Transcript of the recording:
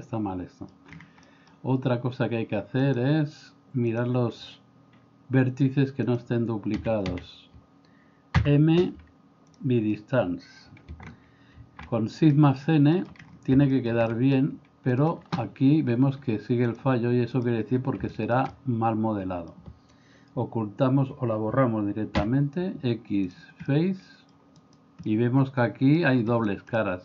Está mal esto. Otra cosa que hay que hacer es mirar los vértices que no estén duplicados. M bidistance. Con Shift más N tiene que quedar bien, pero aquí vemos que sigue el fallo y eso quiere decir porque será mal modelado. Ocultamos o la borramos directamente, X face, y vemos que aquí hay dobles caras.